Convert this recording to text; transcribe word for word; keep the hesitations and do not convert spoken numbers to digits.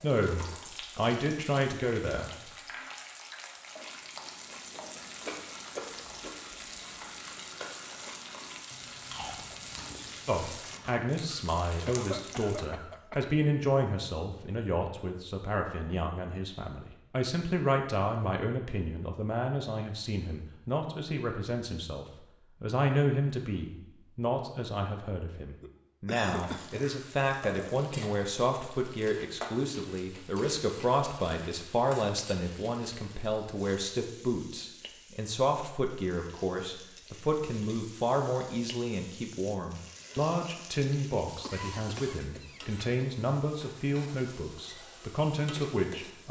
No, I did try to go there. Oh, Agnes, my eldest daughter, has been enjoying herself in a yacht with Sir Paraffin Young and his family. I simply write down my own opinion of the man as I have seen him, not as he represents himself, as I know him to be, not as I have heard of him. Now, it is a fact that if one can wear soft footgear exclusively, the risk of frostbite is far less than if one is compelled to wear stiff boots. In soft footgear, of course, the foot can move far more easily and keep warm. The large tin box that he has with him contains numbers of field notebooks, the contents of which